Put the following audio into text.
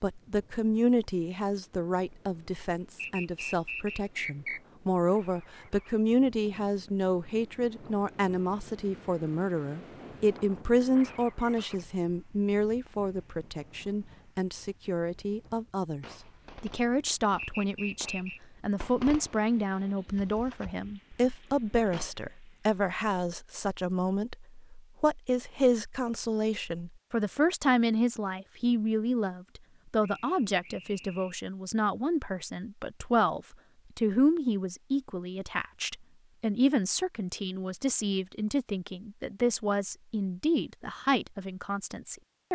But the community has the right of defense and of self-protection. Moreover, the community has no hatred nor animosity for the murderer. It imprisons or punishes him merely for the protection and security of others. The carriage stopped when it reached him, and the footman sprang down and opened the door for him. If a barrister ever has such a moment, what is his consolation? For the first time in his life he really loved, though the object of his devotion was not one person, but 12, to whom he was equally attached. And even Surcantine was deceived into thinking that this was indeed the height of inconstancy.